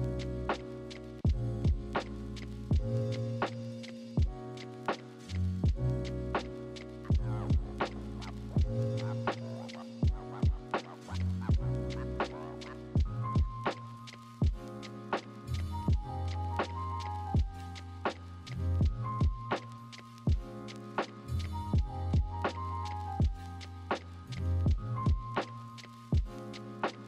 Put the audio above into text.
(no speech)